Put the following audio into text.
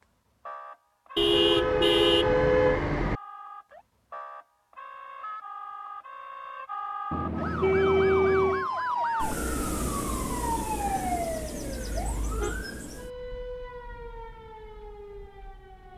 (no speech)